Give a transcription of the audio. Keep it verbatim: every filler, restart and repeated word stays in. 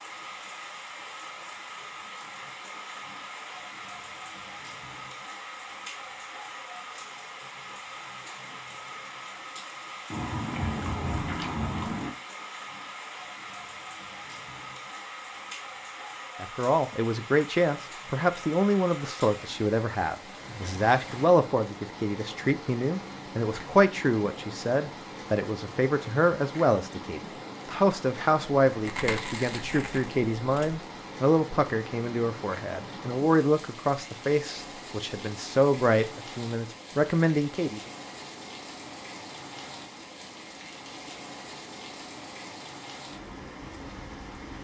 After all, it was a great chance, perhaps the only one of the sort that she would ever have. Missus Ashe could well afford to give Katie this treat, he knew, and it was quite true what she said, that it was a favor to her as well as to Katie. A host of housewifely cares began to troop through Katie's mind, and a little pucker came into her forehead, and a worried look across the face which had been so bright a few minutes, recommending Katie.